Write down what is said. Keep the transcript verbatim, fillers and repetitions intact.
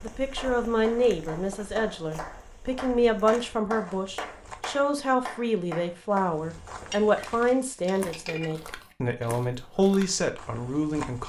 The picture of my neighbor, Missus Edgeler, picking me a bunch from her bush, shows how freely they flower, and what fine standards they make. In the element wholly set on ruling and